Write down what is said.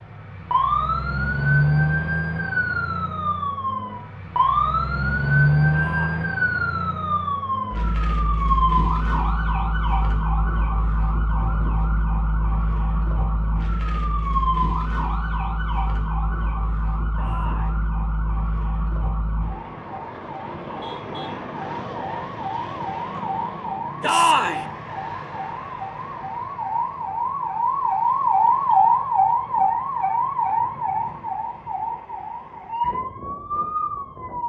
(no speech)